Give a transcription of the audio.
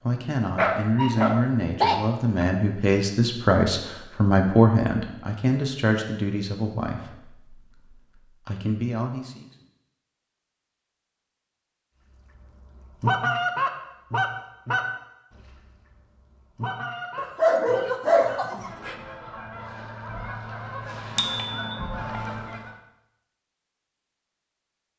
Why cannot, in reason or in nature, love the man who pays this price from my poor hand? I can discharge the duties of a wife. I can be all he seeks.